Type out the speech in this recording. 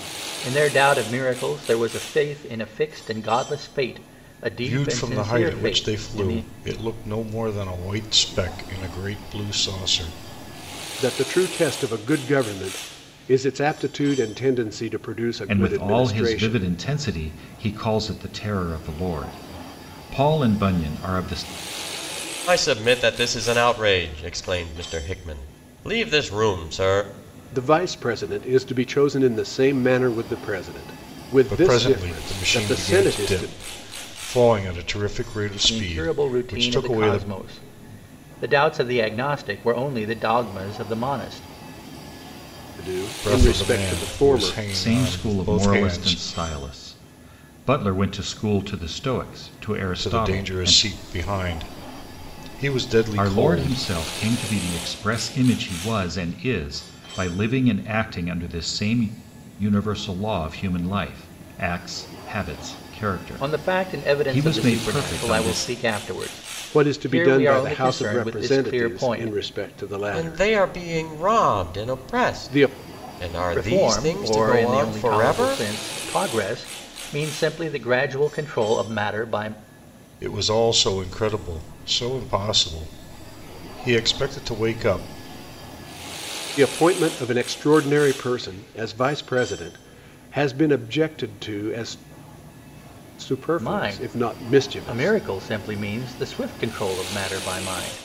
In their doubt of miracles, there was a faith in a fixed and godless fate, a deep and sincere faith. Viewed from the height at which they flew, it looked no more than a white speck in a great blue saucer. That the true test of a good government is its aptitude and tendency to produce a good administration. And with all his vivid intensity, he calls it the terror of the Lord. Paul and Bunyan are of the... I submit that this is an outrage, exclaimed Mr. Hickman. Leave this room, sir. The vice president is to be chosen in the same manner with the president. With but this presently the machine began to dip, falling at a terrific rate of speed, which took away the doubts of the agnostic were only the dogmas of the monist. In respect to the former, same school of moralists and stylists. Butler went to school to the Stoics, to Aristotle, to the dangerous seat behind. He was deadly cold. Our Lord himself came to be the express image he was and is by living and acting under this same universal law of human life, acts, habits, character. On the fact and evidence of the supernatural I will speak afterwards. What is to be done by the House of Representatives in respect to the latter? And they are being robbed and oppressed. And are these things to go on forever? Progress means simply the gradual control of matter by... It was all so incredible, so impossible. He expected to wake up. The appointment of an extraordinary person as vice president has been objected to as superfluous, if not mischievous. A miracle simply means the swift control of matter by mind.